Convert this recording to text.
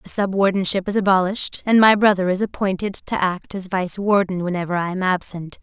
Subwardenship is abolished, and my brother is appointed to act as vice warden whenever I am absent.